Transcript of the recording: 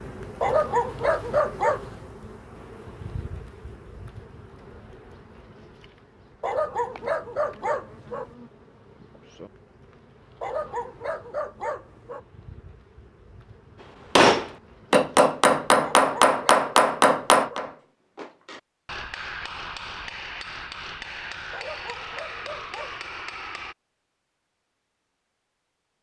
(no speech)